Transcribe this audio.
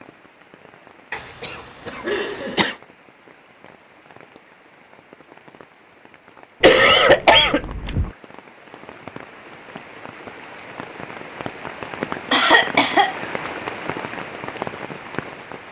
(no speech)